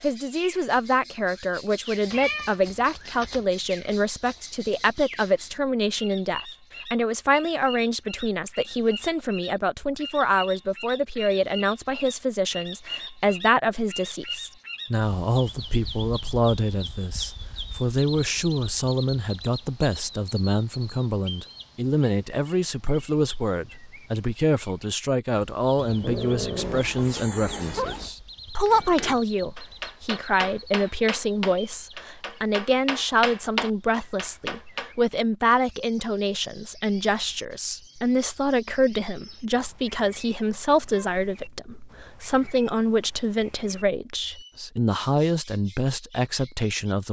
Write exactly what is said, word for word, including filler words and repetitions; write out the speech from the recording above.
His disease was of that character which would admit of exact calculation in respect to the epoch of its termination in death, and it was finally arranged between us that he would send for me about twenty-four hours before the period announced by his physicians as that of his decease. Now all the people applauded at this, for they were sure Solomon had got the best of the man from Cumberland. Eliminate every superfluous word, and be careful to strike out all ambiguous expressions and references. Pull up, I tell you, he cried in a piercing voice, and again shouted something breathlessly, with emphatic intonations and gestures. And this thought occurred to him just because he himself desired a victim, something on which to vent his rage. In the highest and best acceptation of the